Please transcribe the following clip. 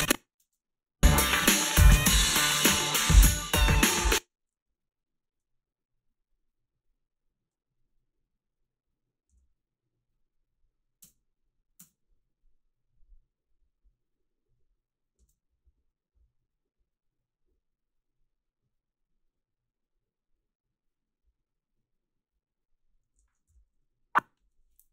(no speech)